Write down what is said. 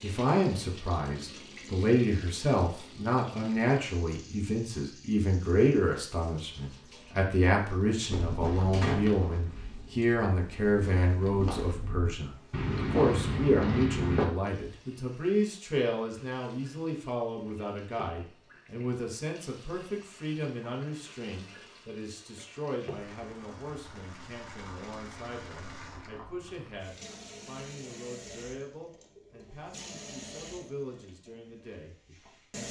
If I am surprised, the lady herself not unnaturally evinces even greater astonishment at the apparition of a lone wheelman here on the caravan roads of Persia. Of course, we are mutually delighted. The Tabriz trail is now easily followed without a guide, and with a sense of perfect freedom and unrestraint that is destroyed by having a horseman cantering alongside one. I push ahead, finding the roads variable and passing through several villages during the day.